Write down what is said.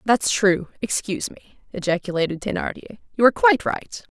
"That's true. Excuse me," ejaculated Thénardier. "You are quite right.